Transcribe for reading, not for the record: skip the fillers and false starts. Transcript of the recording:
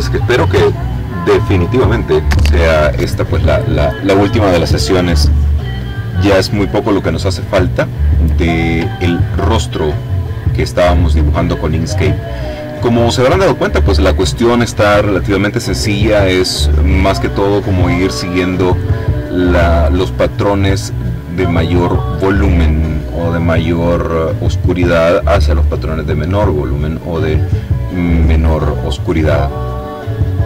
Espero que definitivamente sea esta pues la última de las sesiones. Ya es muy poco lo que nos hace falta del rostro que estábamos dibujando con Inkscape. Como se habrán dado cuenta, pues la cuestión está relativamente sencilla. Es más que todo como ir siguiendo los patrones de mayor volumen o de mayor oscuridad hacia los patrones de menor volumen o de menor oscuridad.